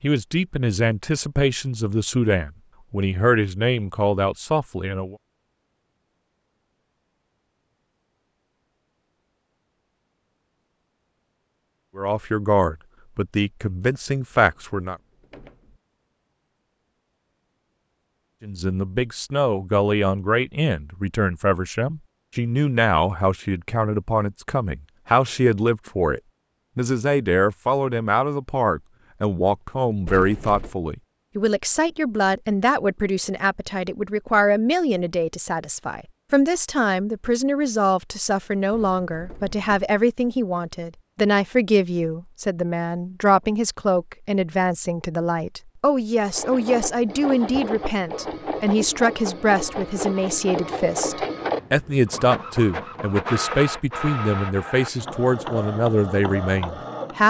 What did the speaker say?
He was deep in his anticipations of the Sudan when he heard his name called out softly in a "We're off your guard," but the convincing facts were not. "In the big snow gully on Great End," returned Feversham. She knew now how she had counted upon its coming, how she had lived for it. Mrs. Adair followed him out of the park and walked home very thoughtfully. "You will excite your blood, and that would produce an appetite it would require 1,000,000 a day to satisfy." From this time the prisoner resolved to suffer no longer, but to have everything he wanted. "Then I forgive you," said the man, dropping his cloak and advancing to the light. Oh yes, I do indeed repent," and he struck his breast with his emaciated fist. Ethne had stopped too, and with the space between them and their faces towards one another they remained.